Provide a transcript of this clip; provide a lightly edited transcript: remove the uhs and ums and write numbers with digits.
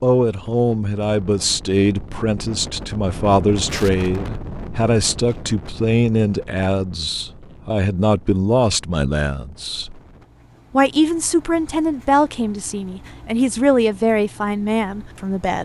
Oh, at home had I but stayed, prenticed to my father's trade, had I stuck to plain and ads, I had not been lost, my lads. Why, even Superintendent Bell came to see me, and he's really a very fine man, from the bed.